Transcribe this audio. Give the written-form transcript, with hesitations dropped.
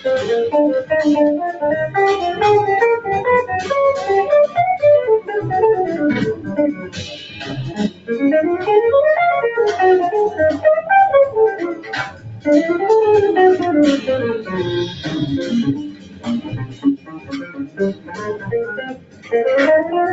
(no speech)